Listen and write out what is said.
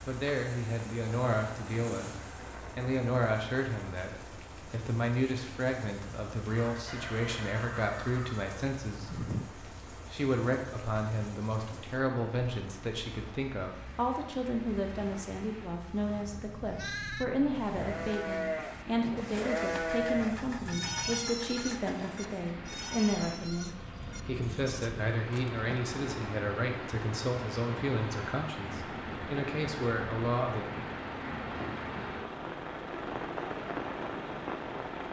But there he had Leonora to deal with, and Leonora assured him that, if the minutest fragment of the real situation ever got through to my senses, she would wreak upon him the most terrible vengeance that she could think of. All the children who lived on the sandy bluff known as the Cliff were in the habit of bathing, and the daily dip taken in company was the chief event of the day, in their opinion. He confessed that neither he nor any citizen had a right to consult his own feelings or conscience in a case where a law that